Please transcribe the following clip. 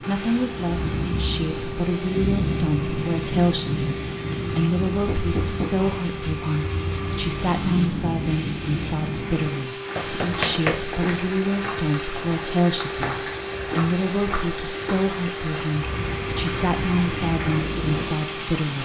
Nothing was left in the ship but a wheel stump where a tail should be, and little Loki was so heartbroken that she sat down beside them and sobbed bitterly. Each ship but a wheel stump where a tail should be, and little Loki was so heartbroken that she sat down beside them and sobbed bitterly.